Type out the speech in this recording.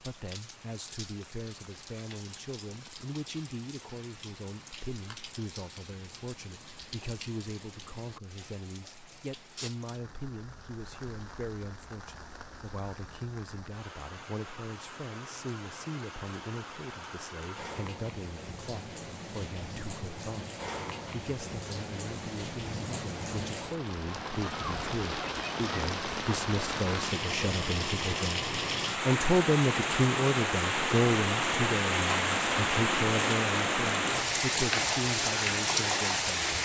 but then, as to the affairs of his family and children, in which indeed, according to his own opinion, he was also very fortunate, because he was able to conquer his enemies, yet, in my opinion, he was herein very unfortunate. For while the king was in doubt about it, one of Herod's friends, seeing a seam upon the inner coat of the slave, and a doubling of the cloth, for he had 2 coats on, he guessed that the letter might be within the cover, which accordingly proved to be true. He then dismissed those that were shut up in the people's yard, and told them that the king ordered them to go away to their own lands, and take care of their own affairs, which was esteemed by the nation a great thing.